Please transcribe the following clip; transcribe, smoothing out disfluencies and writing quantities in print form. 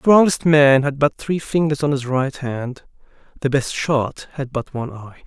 bronzed man had but 3 fingers on his right hand. The best shot had but 1 eye.